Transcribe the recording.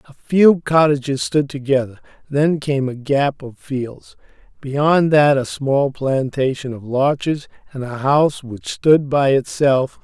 A few cottages stood together. Then came a gap of fields. Beyond that a small plantation of larches and a house which stood by itself